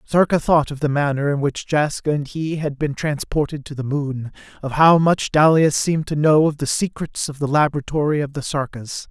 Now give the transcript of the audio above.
Sarka thought of the manner in which Jaska and he had been transported to the moon, of how much Dalius seemed to know of the secrets of the laboratory of the Sarkas.